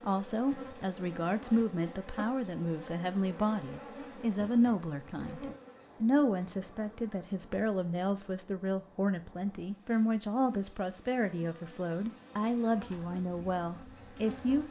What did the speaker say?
Also, as regards movement, the power that moves a heavenly body is of a nobler kind. No one suspected that his barrel of nails was the real horn of plenty, from which all this prosperity overflowed. I love you, I know well. If you